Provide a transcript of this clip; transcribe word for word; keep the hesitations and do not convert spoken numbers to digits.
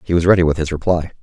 He was ready with his reply.